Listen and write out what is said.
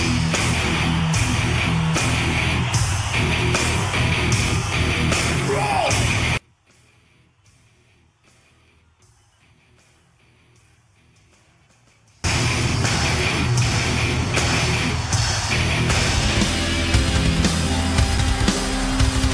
(no speech)